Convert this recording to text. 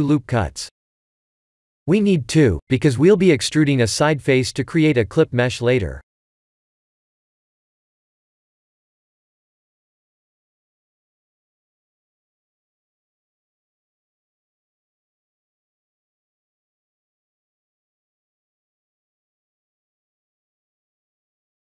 loop cuts. We need 2, because we'll be extruding a side face to create a clip mesh later.